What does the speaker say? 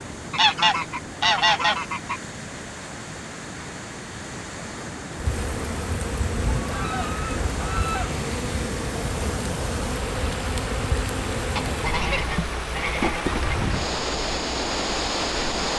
(no speech)